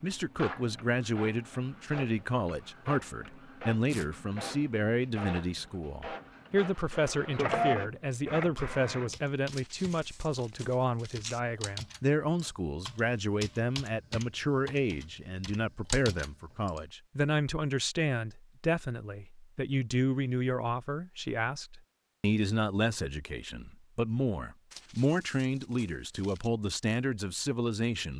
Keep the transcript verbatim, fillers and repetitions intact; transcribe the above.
Mister Cook was graduated from Trinity College, Hartford, and later from Seabury Divinity School. Here the professor interfered, as the other professor was evidently too much puzzled to go on with his diagram. Their own schools graduate them at a mature age and do not prepare them for college. Then I'm to understand, definitely, that you do renew your offer? She asked. Need is not less education, but more. More trained leaders to uphold the standards of civilization